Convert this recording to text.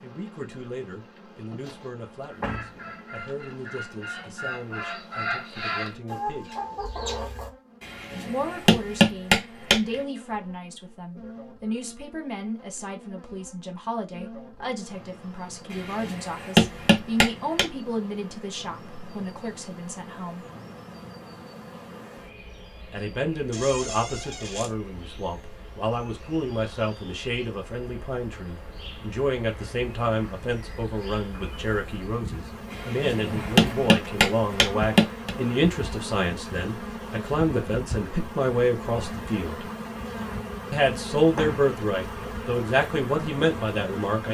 A week or two later, in the New Smyrna flatlands, I heard in the distance a sound which I took for the grunting of pigs. More reporters came, and daily fraternized with them. The newspaper men, aside from the police and Jim Holliday, a detective from Prosecutor Varden's office, being the only people admitted to the shop when the clerks had been sent home. At a bend in the road opposite the Waterloo swamp, while I was cooling myself in the shade of a friendly pine tree, enjoying at the same time a fence overrun with Cherokee roses, a man and his little boy came along in a wagon. In the interest of science, then, I climbed the fence and picked my way across the field. They had sold their birthright, though exactly what he meant by that remark